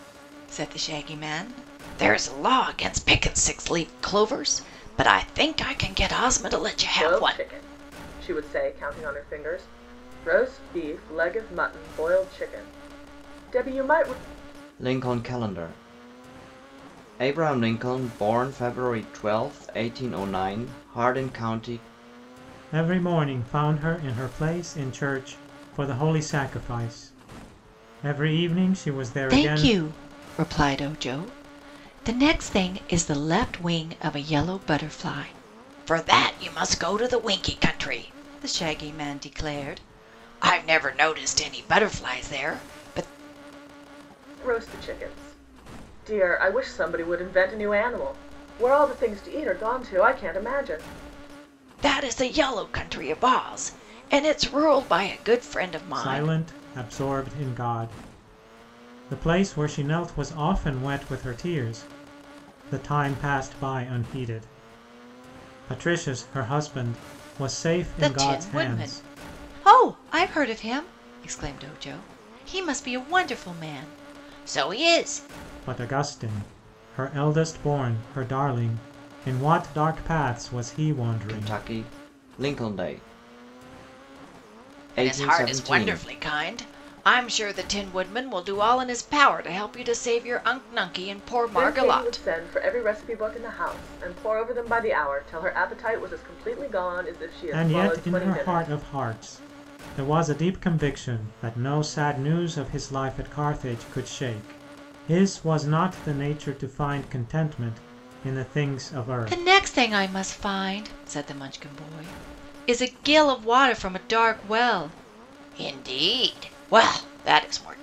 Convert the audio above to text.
said the Shaggy Man. "There's a law against picking 6-leaf clovers, but I think I can get Ozma to let you have one." Chicken, she would say, counting on her fingers. "Roast beef, leg of mutton, boiled chicken. Debbie, you might..." Lincoln Calendar. Abraham Lincoln, born February 12, 1809, Hardin County. Every morning found her in her place in church for the holy sacrifice. Every evening she was there again. "Thank you," replied Ojo. "The next thing is the left wing of a yellow butterfly." "For that you must go to the Winkie country," the Shaggy Man declared. "I've never noticed any butterflies there, but..." Roasted chickens. Dear, I wish somebody would invent a new animal. Where all the things to eat are gone to, I can't imagine. "That is the yellow country of Oz, and it's ruled by a good friend of mine." Silent, absorbed in God. The place where she knelt was often wet with her tears. The time passed by unheeded. Patricius, her husband, was safe in God's hands. "Oh, I've heard of him!" exclaimed Ojo. "He must be a wonderful man." "So he is." But Augustine, her eldest born, her darling, in what dark paths was he wandering? Kentucky, Lincoln Day. "And his heart is wonderfully kind. I'm sure the Tin Woodman will do all in his power to help you to save your Unc Nunkie and poor Margalotte." Would send for every recipe book in the house and pore over them by the hour till her appetite was as completely gone as if she had swallowed 20 dinners. And yet in her heart of hearts there was a deep conviction that no sad news of his life at Carthage could shake. His was not the nature to find contentment in the things of earth. "The next thing I must find," said the Munchkin boy, "is a gill of water from a dark well." "Indeed. Well, that is more